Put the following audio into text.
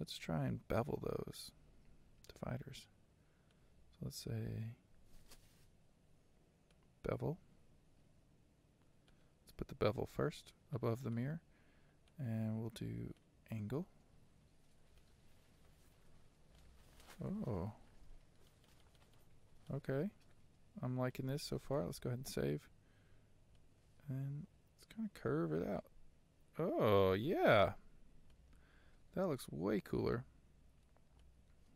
Let's try and bevel those dividers. So let's say bevel. Let's put the bevel first above the mirror, and we'll do angle. Oh, okay. I'm liking this so far. Let's go ahead and save. And let's kind of curve it out. Oh, yeah. That looks way cooler.